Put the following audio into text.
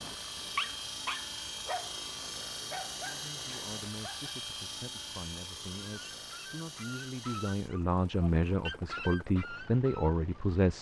The most difficult to satisfy in everything is do not usually desire a larger measure of this quality than they already possess.